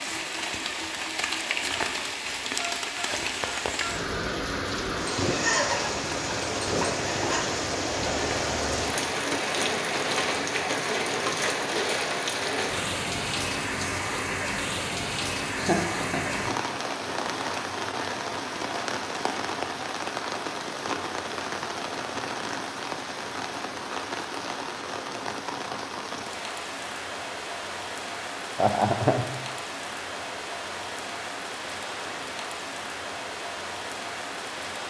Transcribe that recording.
(no speech)